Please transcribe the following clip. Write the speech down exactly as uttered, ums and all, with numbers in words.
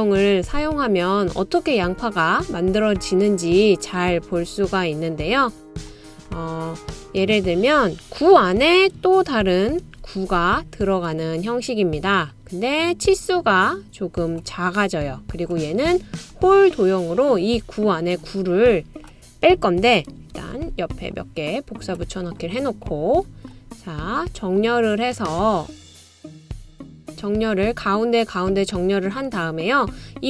을 사용하면 어떻게 양파가 만들어지는지 잘 볼 수가 있는데요. 어, 예를 들면 구 안에 또 다른 구가 들어가는 형식입니다. 근데 치수가 조금 작아져요. 그리고 얘는 홀 도형으로 이 구 안에 구를 뺄 건데, 일단 옆에 몇 개 복사 붙여넣기를 해놓고, 자, 정렬을 해서 정렬을 가운데 가운데 정렬을 한 다음에요. 이